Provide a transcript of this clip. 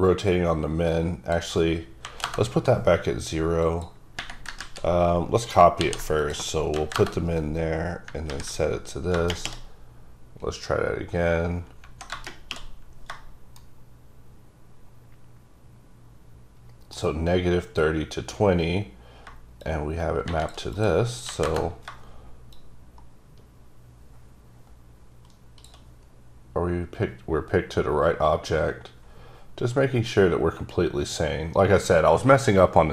rotating on the min. Actually, let's put that back at 0. Let's copy it first. So we'll put the min there and then set it to this. Let's try that again. So -30 to 20, and we have it mapped to this. So we're picked to the right object. Just making sure that we're completely sane. Like I said, I was messing up on the